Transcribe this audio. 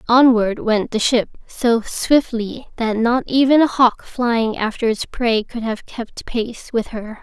Onward went the ship, so swiftly that not even a hawk flying after its prey could have kept pace with her.